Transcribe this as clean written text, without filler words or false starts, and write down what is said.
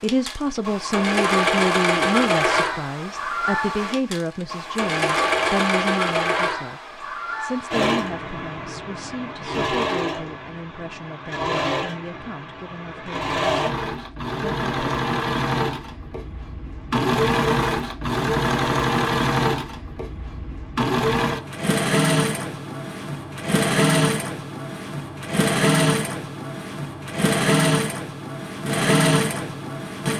It is possible some readers may be no less surprised at the behavior of Mrs. Jones than was Amelia herself, since they may have perhaps received so favorable an impression of that lady from the account given of her.